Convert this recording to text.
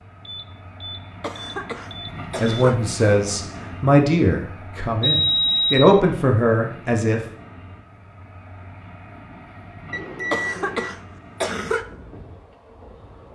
as one who says, "My dear, come in." It opened for her as if